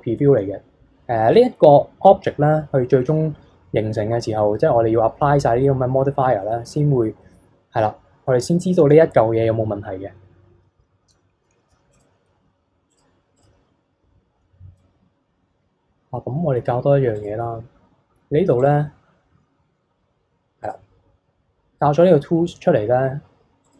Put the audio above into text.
preview 嚟嘅。呢一個 object 咧，佢最終形成嘅時候，即係我哋要 apply 晒呢啲咁嘅 modifier 咧，先會係啦，我哋先知道呢一嚿嘢有冇問題嘅。咁我哋教多一樣嘢啦。呢度咧係啦，教咗呢個 tools 出嚟咧，